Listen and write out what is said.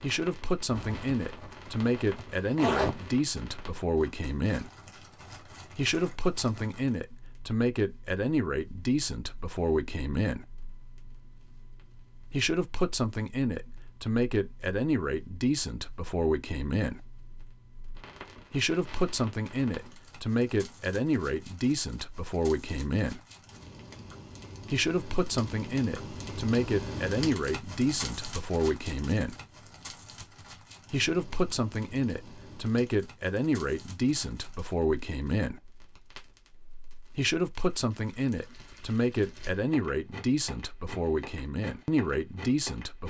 He should have put something in it to make it, at any rate, decent before we came in. He should have put something in it to make it, at any rate, decent before we came in. He should have put something in it to make it, at any rate, decent before we came in. He should have put something in it to make it, at any rate, decent before we came in. He should have put something in it to make it, at any rate, decent before we came in. He should have put something in it to make it, at any rate, decent before we came in. He should have put something in it to make it, at any rate, decent before we came in. At any rate, decent